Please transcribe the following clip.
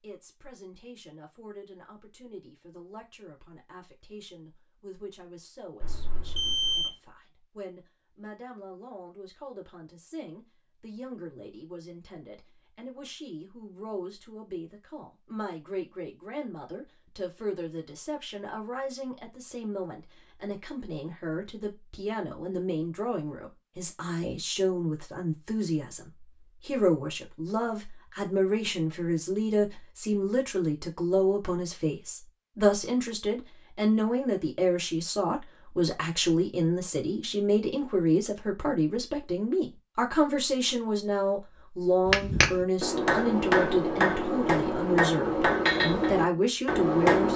Its presentation afforded an opportunity for the lecture upon affectation with which I was so especially edified. When Madame Lalande was called upon to sing, the younger lady was intended, and it was she who rose to obey the call, my great-great-grandmother, to further the deception, arising at the same moment, and accompanying her to the piano in the main drawing-room. His eyes shone with enthusiasm. Hero-worship, love, admiration for his Leda seemed literally to glow upon his face. Thus interested, and knowing that the heir she sought was actually in the city, she made inquiries of her party respecting me. Our conversation was now long, earnest, uninterrupted, and totally unreserved. Note that I wish you to wear